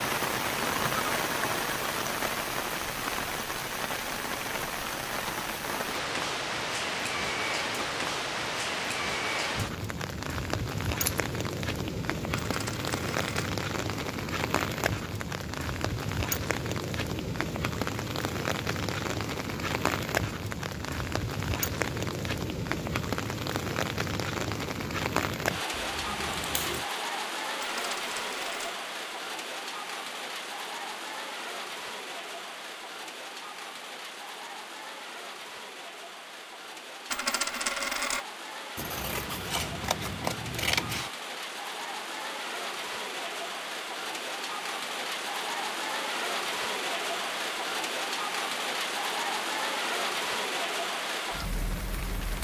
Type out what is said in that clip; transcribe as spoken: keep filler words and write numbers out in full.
(no speech)